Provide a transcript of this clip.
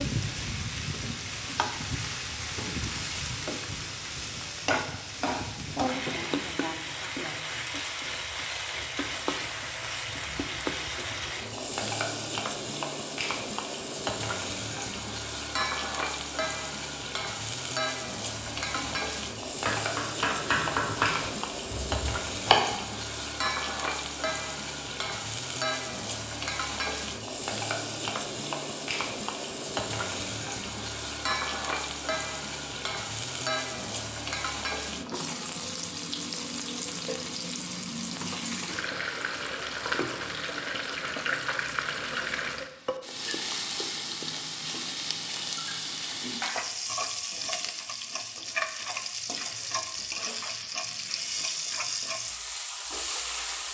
(no speech)